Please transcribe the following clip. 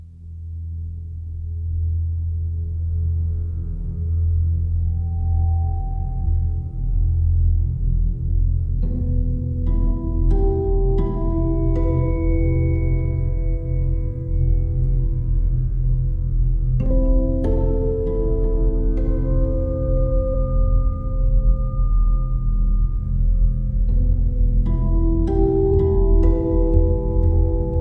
(no speech)